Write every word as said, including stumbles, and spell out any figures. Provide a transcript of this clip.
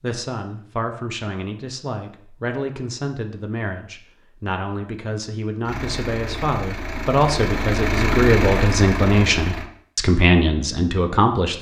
The son, far from showing any dislike, readily consented to the marriage, not only because he would not disobey his father, but also because it was agreeable to his inclination, his companions, and to accomplish